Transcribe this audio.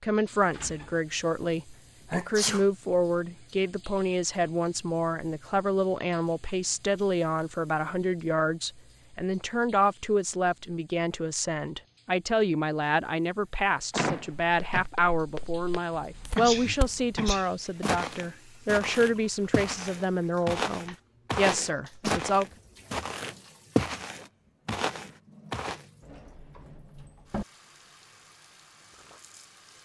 "Come in front," said Griggs shortly, and Chris moved forward, gave the pony his head once more, and the clever little animal paced steadily on for about 100 yards, and then turned off to its left and began to ascend. "I tell you, my lad, I never passed such a bad half-hour before in my life." "Well, we shall see tomorrow," said the doctor. "There are sure to be some traces of them in their old home." "Yes, sir. It's all..."